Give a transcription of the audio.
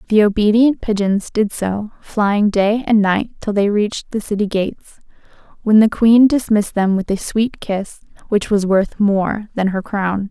The obedient pigeons did so, flying day and night till they reached the city gates, when the queen dismissed them with a sweet kiss, which was worth more than her crown.